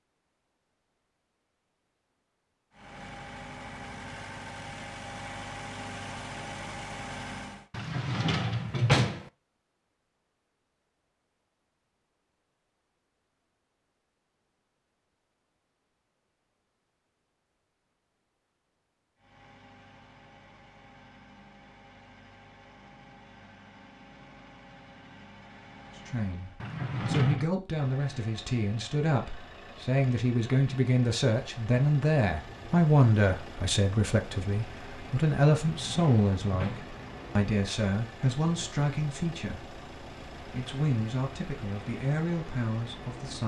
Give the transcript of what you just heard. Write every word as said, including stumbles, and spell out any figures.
Train. So he gulped down the rest of his tea and stood up, saying that he was going to begin the search then and there. I wonder, I said reflectively, what an elephant's soul is like. My dear sir, has one striking feature. Its wings are typical of the aerial powers of the sun.